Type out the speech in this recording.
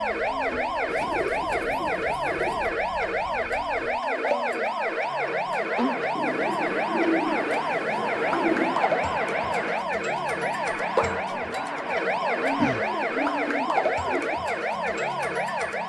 (no speech)